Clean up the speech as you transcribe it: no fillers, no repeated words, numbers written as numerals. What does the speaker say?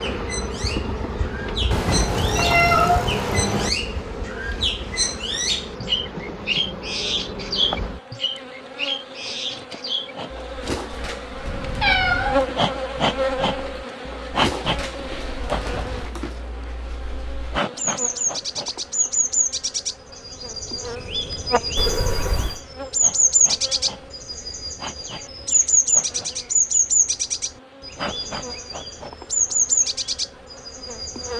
(no speech)